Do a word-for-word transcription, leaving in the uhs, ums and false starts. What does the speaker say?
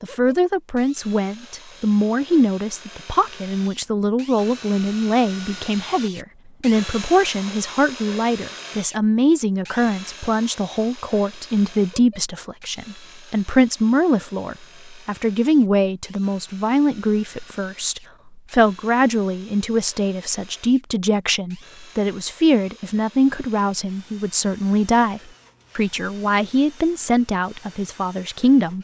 The further the Prince went, the more he noticed that the pocket in which the little roll of linen lay became heavier, and in proportion his heart grew lighter. This amazing occurrence plunged the whole court into the deepest affliction, and Prince Mirliflor, after giving way to the most violent grief at first, fell gradually into a state of such deep dejection that it was feared if nothing could rouse him he would certainly die. Preacher, why he had been sent out of his father's kingdom